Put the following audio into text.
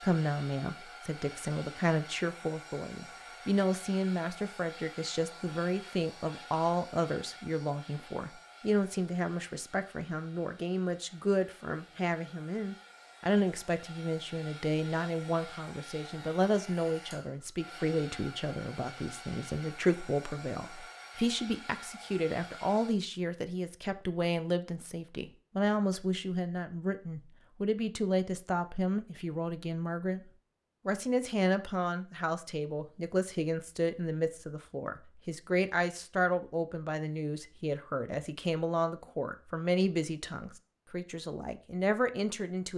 "Come now, ma'am," said Dixon with a kind of cheerful authority. "You know, seeing Master Frederick is just the very thing of all others you're longing for. You don't seem to have much respect for him, nor gain much good from having him in. I don't expect to convince you in a day, not in one conversation, but let us know each other and speak freely to each other about these things, and the truth will prevail. If he should be executed after all these years that he has kept away and lived in safety, well, I almost wish you had not written. Would it be too late to stop him if you wrote again, Margaret?" Resting his hand upon the house table, Nicholas Higgins stood in the midst of the floor, his great eyes startled open by the news he had heard as he came along the court. For many busy tongues, creatures alike, and never entered into